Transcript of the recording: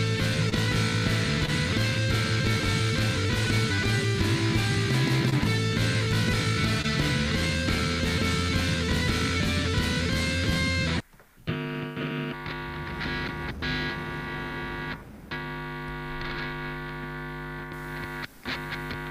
(no speech)